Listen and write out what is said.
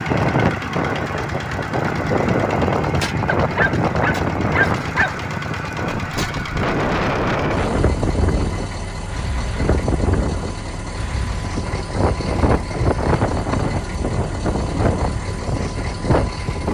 (no speech)